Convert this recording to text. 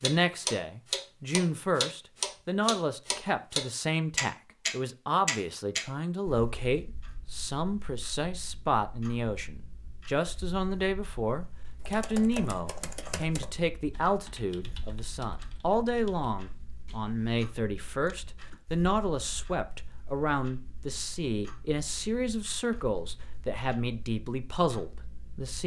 The next day, June 1st, the Nautilus kept to the same tack. It was obviously trying to locate some precise spot in the ocean. Just as on the day before, Captain Nemo came to take the altitude of the sun. All day long, on May 31st, the Nautilus swept around the sea in a series of circles that had me deeply puzzled. The sea